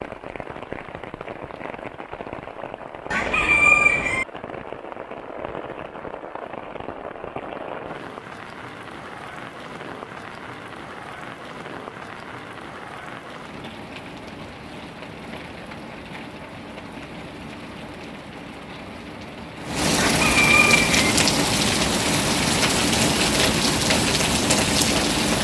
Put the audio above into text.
(no speech)